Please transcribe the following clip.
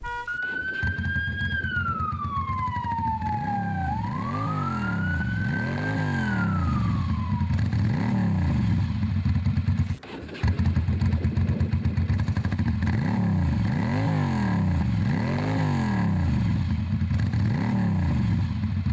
(no speech)